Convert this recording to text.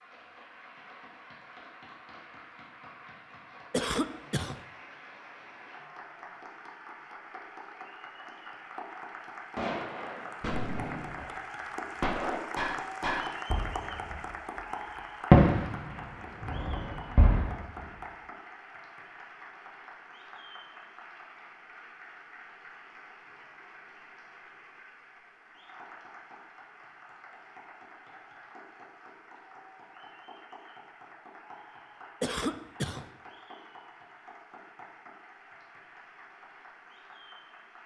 (no speech)